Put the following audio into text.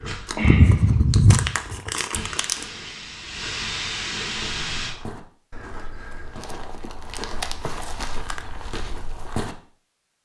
(no speech)